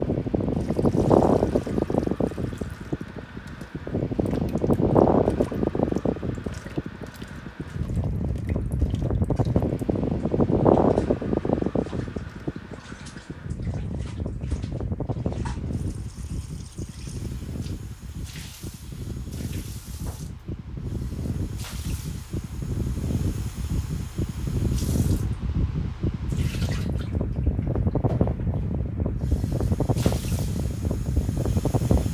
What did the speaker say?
(no speech)